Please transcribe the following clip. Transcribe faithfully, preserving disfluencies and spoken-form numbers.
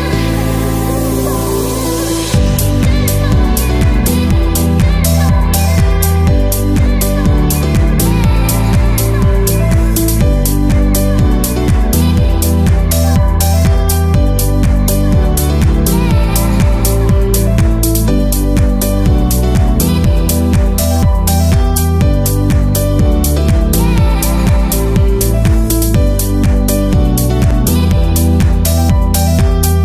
(no speech)